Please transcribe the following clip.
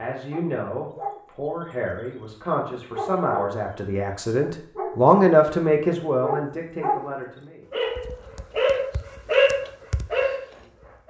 As you know, poor Harry was conscious for some hours after the accident, long enough to make his will and dictate the letter to me.